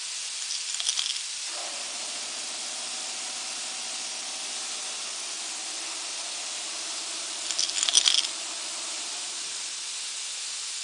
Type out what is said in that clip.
(no speech)